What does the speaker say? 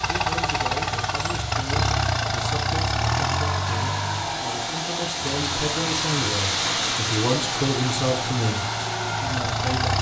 We learn today that public schools are the support and control group that implements the integration work, as he once called himself to me in my playbook.